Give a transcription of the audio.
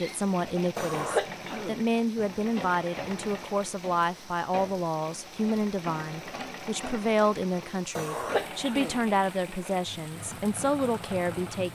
it somewhat iniquitous, that men who had been invited into a course of life by all the laws, human and divine, which prevailed in their country, should be turned out of their possessions, and so little care be taken